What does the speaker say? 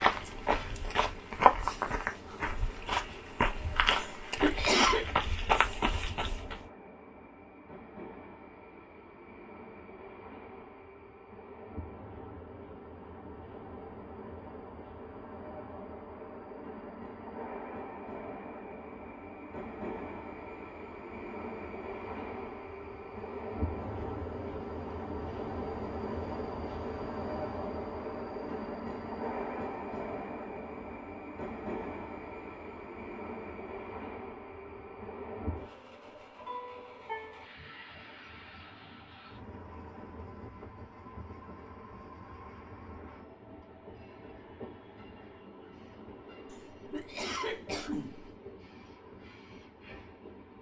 (no speech)